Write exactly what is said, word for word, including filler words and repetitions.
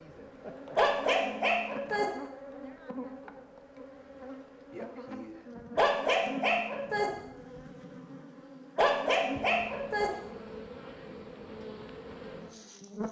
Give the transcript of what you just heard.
Yeah, he.